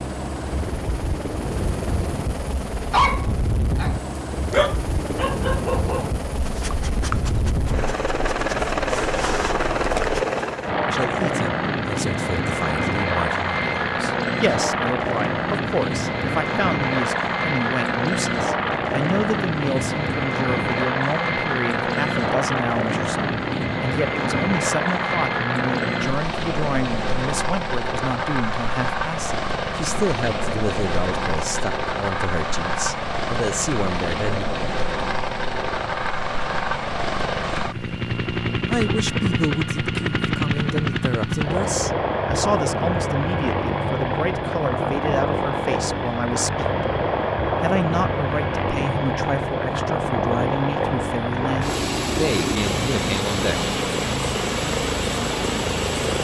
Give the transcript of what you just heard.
Yes, I replied. Of course, if I found the most wet nooses, I know that the meal seemed to endure for the normal period of half a dozen hours or so, and yet it was only 7 o'clock when we adjourned to the drawing room, and Miss Wentworth was not due until 7:30. She still had the little dark place stuck onto her cheeks, with a seaworm there then. I wish people would keep coming and interrupting us. I saw this almost immediately, for the bright color faded out of her face while I was speaking. Had I not a right to pay him a trifle extra for driving me through fairyland? They came on deck.